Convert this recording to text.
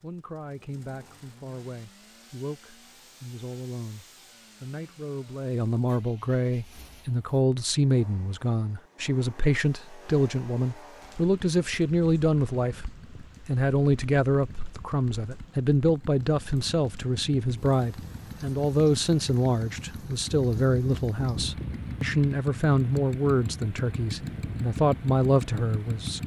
One cry came back from far away. He woke and was all alone. The night robe lay on the marble gray, and the cold sea maiden was gone. She was a patient, diligent woman, who looked as if she had nearly done with life, and had only to gather up the crumbs of it. Had been built by Duff himself to receive his bride, and although since enlarged, was still a very little house. She never found more words than turkeys, and I thought my love to her was